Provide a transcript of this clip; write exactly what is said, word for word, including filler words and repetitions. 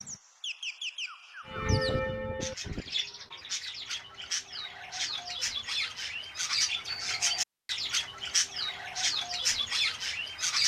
(no speech)